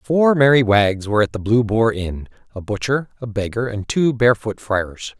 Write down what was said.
4 merry wags were at the Blue Boar Inn, a butcher, a beggar, and 2 barefoot friars.